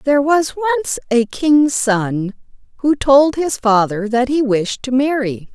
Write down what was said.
There was once a king's son who told his father that he wished to marry.